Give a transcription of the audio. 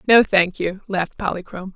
No, thank you, laughed Polychrome.